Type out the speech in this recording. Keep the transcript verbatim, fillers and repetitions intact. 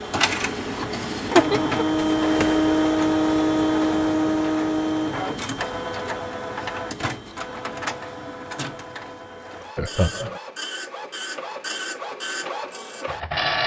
(no speech)